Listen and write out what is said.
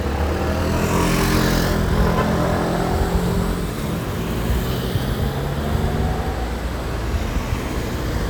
(no speech)